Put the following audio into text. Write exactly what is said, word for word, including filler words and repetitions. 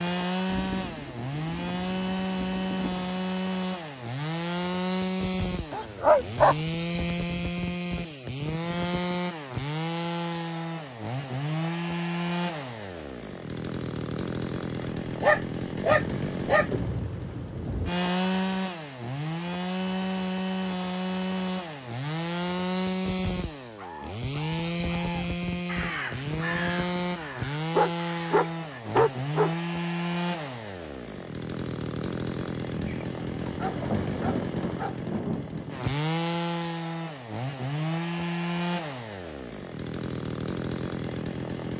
(no speech)